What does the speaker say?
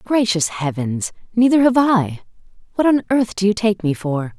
Gracious heavens, neither have I. What on earth do you take me for?